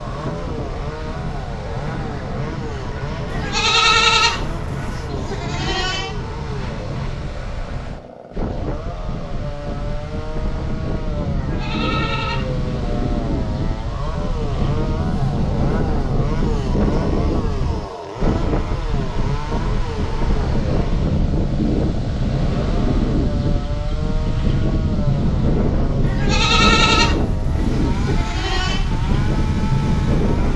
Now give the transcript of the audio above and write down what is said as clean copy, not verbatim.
(no speech)